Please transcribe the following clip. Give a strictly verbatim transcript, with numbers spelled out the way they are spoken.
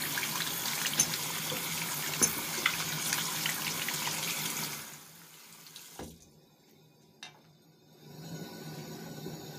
(no speech)